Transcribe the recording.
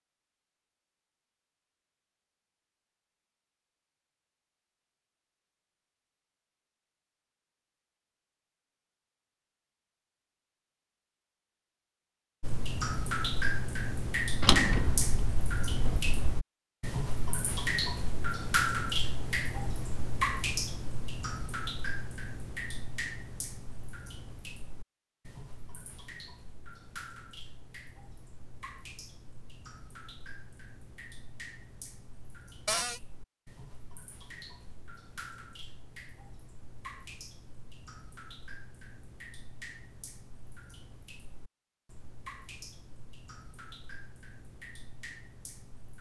(no speech)